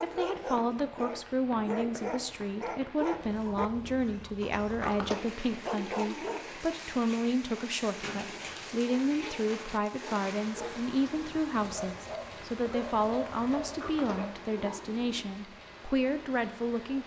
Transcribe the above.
If they had followed the corkscrew windings of the street it would have been a long journey to the outer edge of the Pink Country, but Tourmaline took a short cut, leading them through private gardens and even through houses, so that they followed almost a bee line to their destination, queer, dreadful looking